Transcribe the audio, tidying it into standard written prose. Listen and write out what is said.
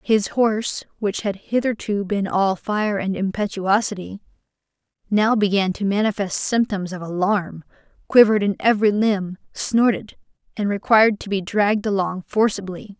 His horse, which had hitherto been all fire and impetuosity, now began to manifest symptoms of alarm, quivered in every limb, snorted, and required to be dragged along forcibly.